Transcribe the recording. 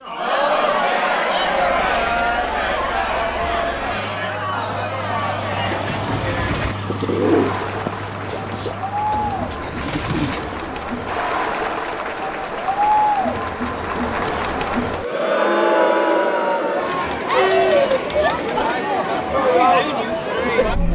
(no speech)